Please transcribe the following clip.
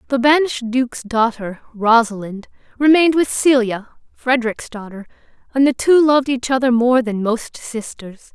The banished duke's daughter, Rosalind, remained with Celia, Frederick's daughter, and the two loved each other more than most sisters.